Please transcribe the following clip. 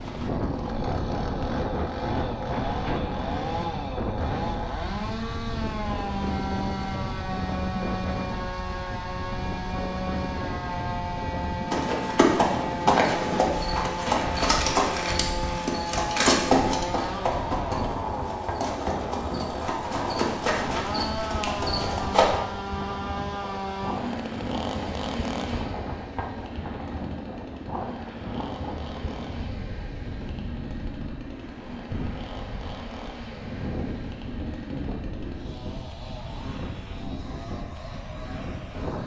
(no speech)